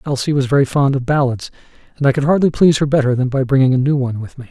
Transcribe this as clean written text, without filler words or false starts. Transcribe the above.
Elsie was very fond of ballads, and I could hardly please her better than by bringing a new one with me.